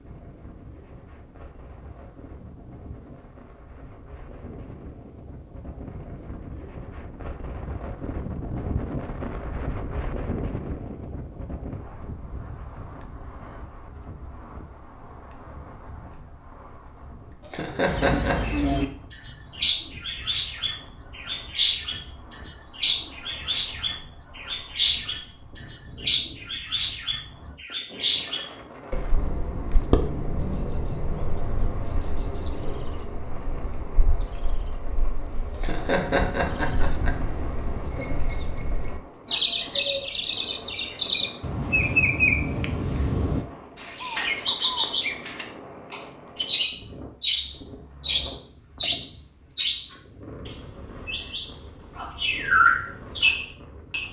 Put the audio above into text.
(no speech)